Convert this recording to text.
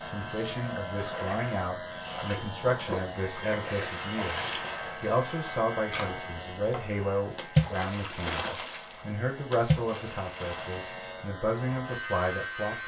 sensation of this drawing out and the construction of this edifice anew. He also saw by glimpses a red halo round the candle, and heard the rustle of the cockroaches and the buzzing of the fly that flopped